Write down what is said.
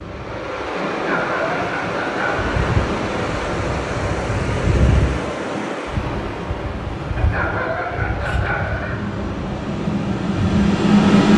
(no speech)